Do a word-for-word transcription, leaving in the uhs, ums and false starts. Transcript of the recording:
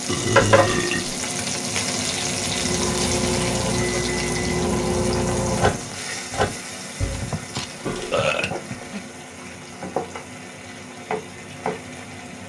(no speech)